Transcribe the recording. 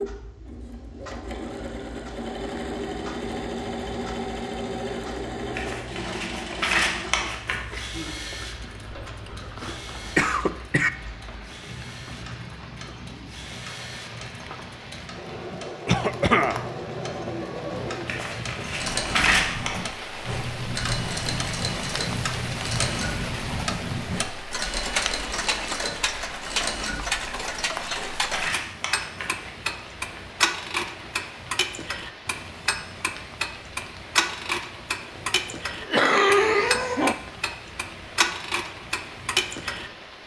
(no speech)